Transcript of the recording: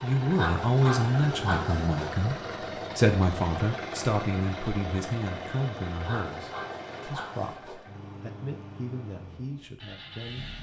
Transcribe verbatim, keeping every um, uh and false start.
"You were always much like her, Monica," said my father, stopping and putting his hand kindly on hers. "'Tis right. Admit even that he should have been